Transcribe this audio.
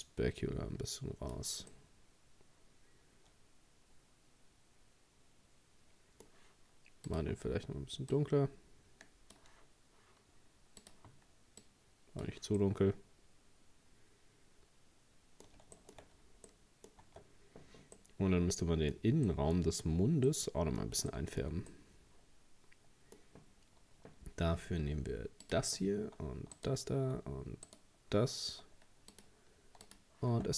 Specular ein bisschen raus. Machen den vielleicht noch ein bisschen dunkler. Aber nicht zu dunkel. Und dann müsste man den Innenraum des Mundes auch noch mal ein bisschen einfärben. Dafür nehmen wir das hier und das da und das. Und